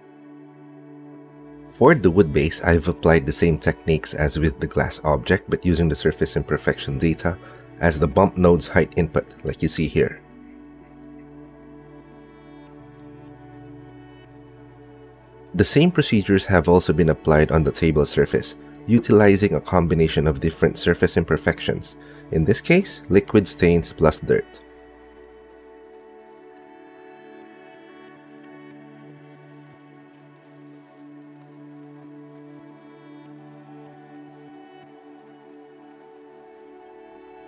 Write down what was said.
For the wood base, I've applied the same techniques as with the glass object, but using the surface imperfection data as the bump node's height input, like you see here. The same procedures have also been applied on the table surface, utilizing a combination of different surface imperfections, in this case, liquid stains plus dirt.